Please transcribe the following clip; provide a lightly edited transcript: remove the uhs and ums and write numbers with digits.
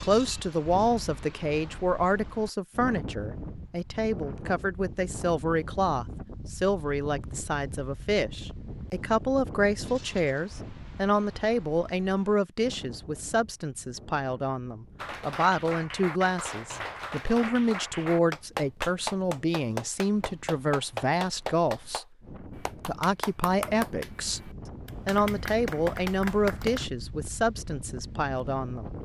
Close to the walls of the cage were articles of furniture, a table covered with a silvery cloth, silvery like the sides of a fish, a couple of graceful chairs, and on the table a number of dishes with substances piled on them, a bottle and 2 glasses. The pilgrimage towards a personal being seemed to traverse vast gulfs, to occupy epochs, and on the table a number of dishes with substances piled on them,